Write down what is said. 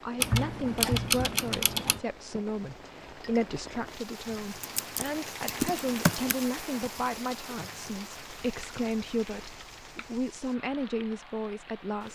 I have nothing but his word for it, except Sir Norman, in a distracted tone, and at present can do nothing but bide my chances, exclaimed Hubert, with some energy in his voice at last.